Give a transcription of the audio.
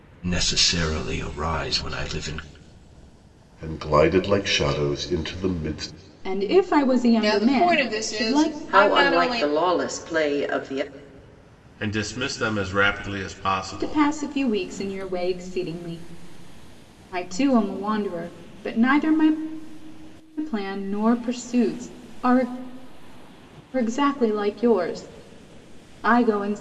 necessarily arise when I live in... and glided like shadows into the midst. And if I was a younger man... Now the point of this is... how unlike the lawless play of the... and dismiss them as rapidly as possible. To pass a few weeks in your way exceedingly. I too am a wanderer, but neither my plan nor pursuits are exactly like yours. I go in